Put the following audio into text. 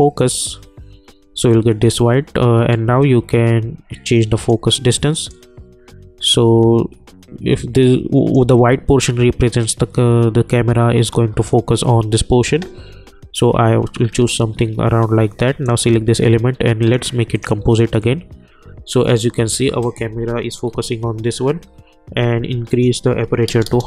focus, so you'll get this white, and now you can change the focus distance. So if the white portion represents the camera is going to focus on this portion, so I will choose something around like that. Now select this element and let's make it composite again. So as you can see, our camera is focusing on this one, and increase the aperture to